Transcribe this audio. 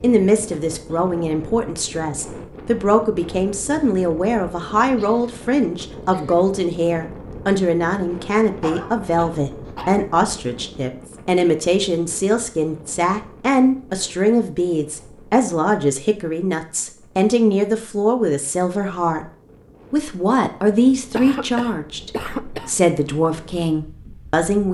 In the midst of this growing and important stress, the broker became suddenly aware of a high-rolled fringe of golden hair under a nodding canopy of velvet, and ostrich tips, an imitation sealskin sack, and a string of beads as large as hickory nuts, ending near the floor with a silver heart. "With what are these three charged?" said the Dwarf King, buzzing